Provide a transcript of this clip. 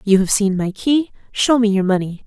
You have seen my key. Show me your money.